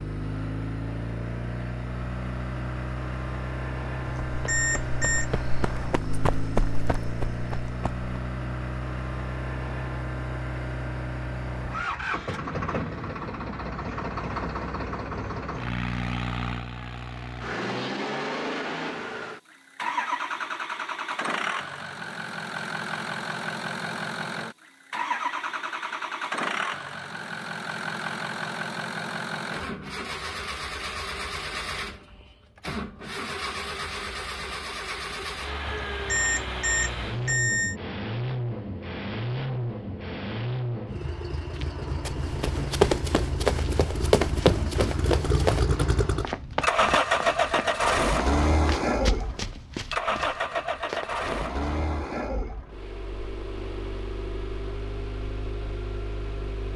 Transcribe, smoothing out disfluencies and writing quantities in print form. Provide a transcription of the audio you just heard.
(no speech)